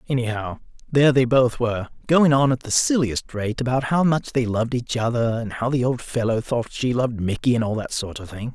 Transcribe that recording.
Anyhow, there they both were, going on at the silliest rate about how much they loved each other and how the old fellow thought she loved Mickey and all that sort of thing.